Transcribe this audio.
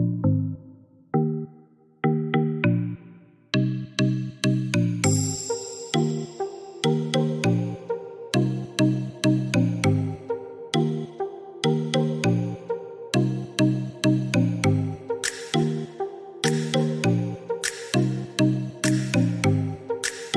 (no speech)